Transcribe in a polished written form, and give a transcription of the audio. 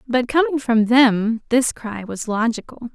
But coming from them, this cry was logical.